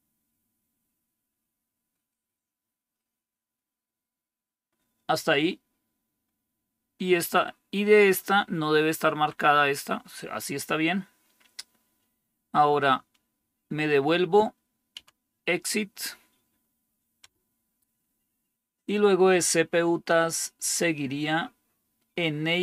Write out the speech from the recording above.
Hasta ahí. Y de esta no debe estar marcada esta. Así está bien. Ahora me devuelvo. Exit. Y luego de CPU task seguiría enable.